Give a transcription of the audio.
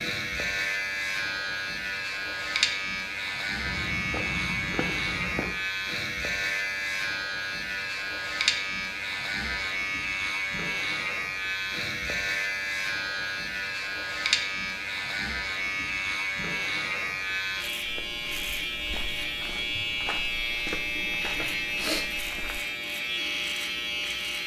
(no speech)